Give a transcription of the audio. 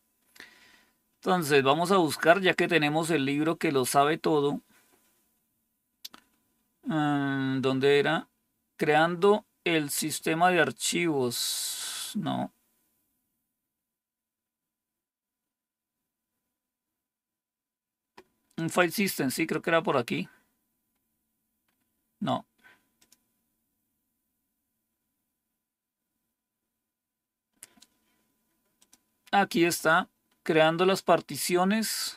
Entonces vamos a buscar, ya que tenemos el libro que lo sabe todo. ¿Dónde era? Creando el sistema de archivos. No. Un file system, sí, creo que era por aquí. No. Aquí está, creando las particiones